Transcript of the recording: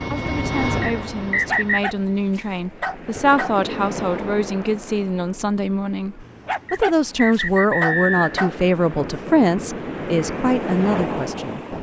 As the return to Overton was to be made on the noon train, the Southard household rose in good season on Sunday morning. Whether those terms were or were not too favourable to France is quite another question.